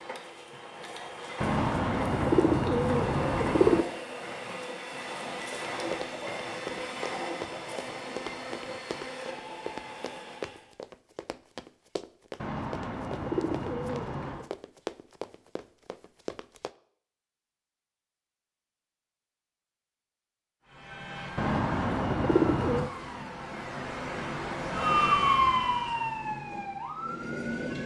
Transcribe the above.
(no speech)